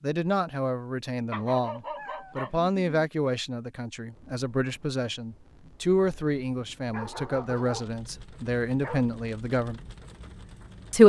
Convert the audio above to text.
They did not, however, retain them long, but upon the evacuation of the country as a British possession, 2 or 3 English families took up their residence there independently of the government.